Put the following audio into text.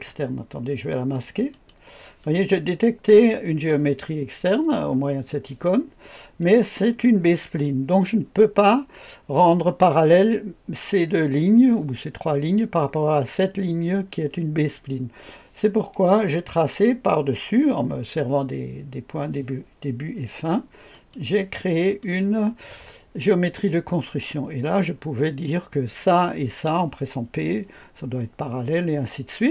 externe. Attendez, je vais la masquer. Vous voyez, j'ai détecté une géométrie externe au moyen de cette icône, mais c'est une B-spline. Donc je ne peux pas rendre parallèle ces deux lignes, ou ces trois lignes, par rapport à cette ligne qui est une B-spline. C'est pourquoi j'ai tracé par-dessus, en me servant des points début et fin, j'ai créé une géométrie de construction. Et là, je pouvais dire que ça et ça, en pressant P, ça doit être parallèle, et ainsi de suite.